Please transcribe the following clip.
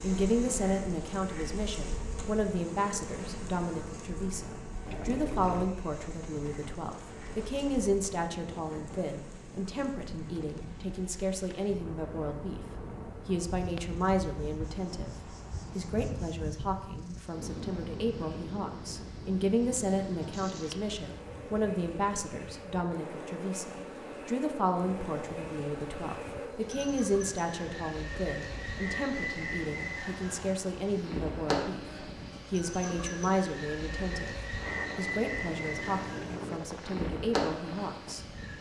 In giving the Senate an account of his mission, one of the ambassadors, Dominic of Treviso, drew the following portrait of Louis XII. The king is in stature tall and thin, and temperate in eating, taking scarcely anything but boiled beef. He is by nature miserly and retentive. His great pleasure is hawking. From September to April he hawks. In giving the Senate an account of his mission, one of the ambassadors, Dominic of Treviso, drew the following portrait of Louis XII. The king is in stature tall and thin, and temperate in eating, taking scarcely anything but boiled beef. He is by nature miserly and retentive. His great pleasure is hawking. From September to April he hawks.